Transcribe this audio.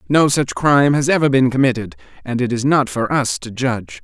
No such crime has ever been committed, and it is not for us to judge.